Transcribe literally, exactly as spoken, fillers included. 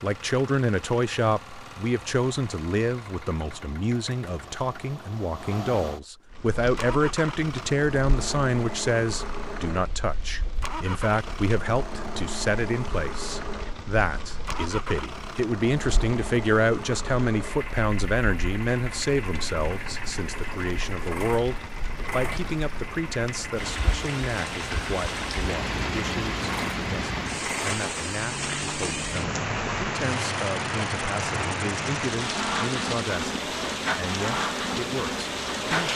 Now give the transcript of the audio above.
Like children in a toy shop, we have chosen to live with the most amusing of talking and walking dolls, without ever attempting to tear down the sign which says, "Do not touch." In fact, we have helped to set it in place. That is a pity. It would be interesting to figure out just how many foot-pounds of energy men have saved themselves since the creation of the world by keeping up the pretense that a special knack is required to wash dishes and that the knack is wholly feminine. The pretense of incapacity is impudent in its audacity, and yet it works.